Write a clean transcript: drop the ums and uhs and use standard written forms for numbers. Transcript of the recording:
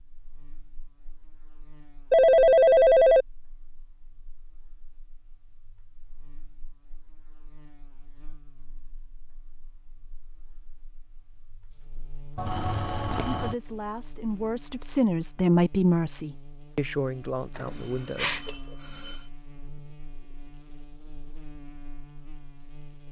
For this last and worst of sinners, there might be mercy. Reassuring glance out the window.